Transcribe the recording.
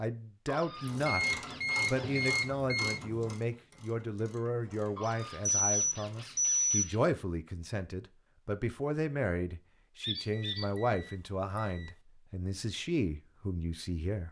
I doubt not, but in acknowledgment you will make your deliverer your wife as I have promised. He joyfully consented, but before they married, she changed my wife into a hind, and this is she whom you see here.